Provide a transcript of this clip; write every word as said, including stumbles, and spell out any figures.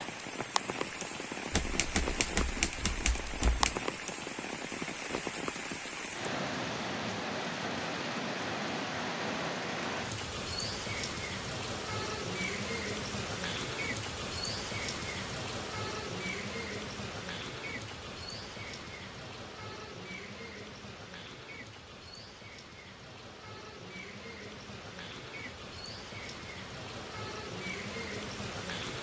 (no speech)